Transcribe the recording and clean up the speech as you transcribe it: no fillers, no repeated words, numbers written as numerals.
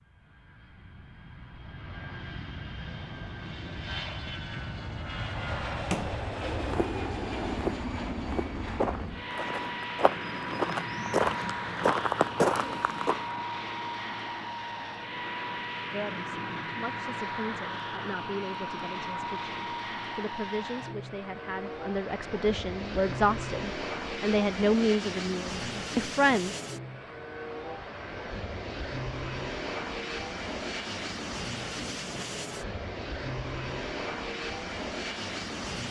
Much disappointed at not being able to get into his kitchen, for the provisions which they had on their expedition were exhausted, and they had no means of renewing. My friends!